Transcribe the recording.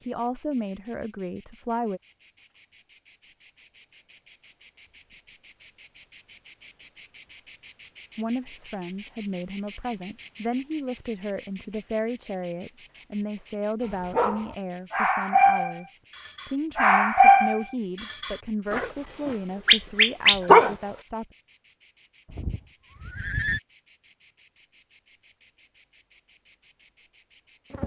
He also made her agree to fly with him. One of his friends had made him a present. Then he lifted her into the fairy chariot, and they sailed about in the air for some hours. King Charming took no heed, but conversed with Florina for 3 hours without stopping.